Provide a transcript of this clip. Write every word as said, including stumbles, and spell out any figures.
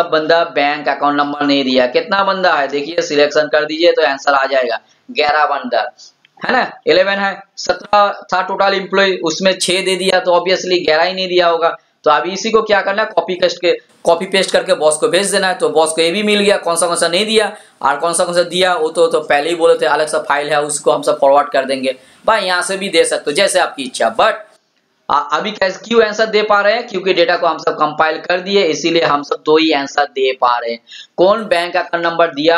बंदा bank account number नहीं दिया। कितना बंदा है देखिए, सिलेक्शन कर दीजिए तो आंसर आ जाएगा ग्यारह बंदा है ना। इलेवन है, सत्रह था टोटल एम्प्लॉय, उसमें छह दे दिया तो ऑब्वियसली ग्यारह ही नहीं दिया होगा। तो अभी इसी को क्या करना है, कॉपी पेस्ट के कॉपी पेस्ट करके बॉस को भेज देना है। तो बॉस को ये भी मिल गया कौन सा कौन सा नहीं दिया और कौन सा कौन सा दिया, वो तो, तो पहले ही बोले थे अलग सा फाइल है उसको हम सब फॉरवर्ड कर देंगे। भाई यहाँ से भी दे सकते हो जैसे आपकी इच्छा, बट अभी कैसे क्यों आंसर दे पा रहे हैं, क्योंकि डेटा को हम सब कंपाइल कर दिए, इसीलिए हम सब दो ही आंसर दे पा रहे हैं। कौन बैंक अकाउंट नंबर दिया